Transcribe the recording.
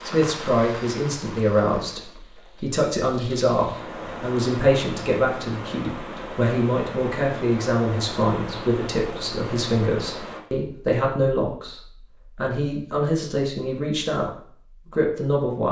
Smith's pride was instantly aroused. He tucked it under his arm and was impatient to get back to the cube, where he might more carefully examine his finds with the tips of his fingers. They had no locks, and he unhesitatingly reached out, gripped the knob of one,